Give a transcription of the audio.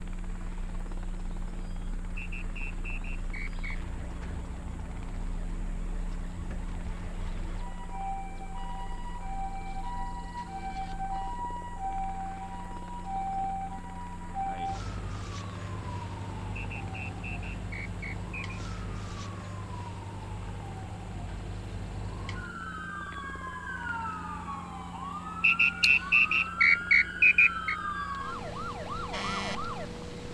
(no speech)